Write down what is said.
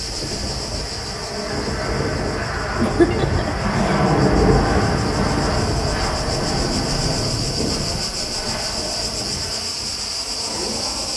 (no speech)